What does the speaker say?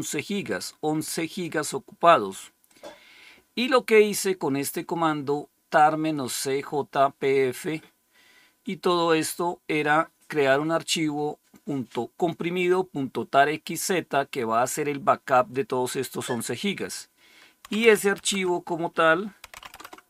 11 gigas ocupados. Y lo que hice con este comando tar-cjpf, y todo esto era crear un archivo .comprimido.tarxz que va a hacer el backup de todos estos 11 gigas. Y ese archivo como tal